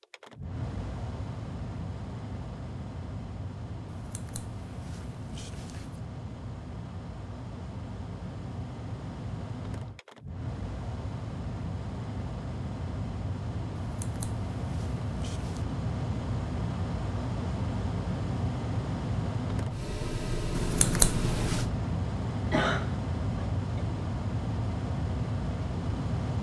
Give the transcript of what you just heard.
(no speech)